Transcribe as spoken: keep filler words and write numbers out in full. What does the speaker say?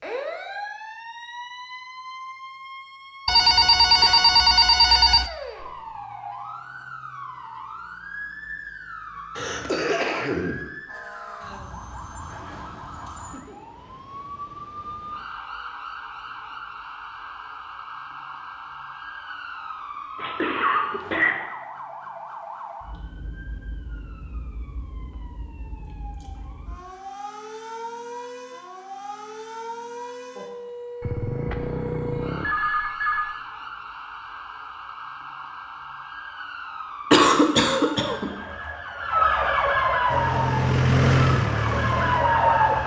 (no speech)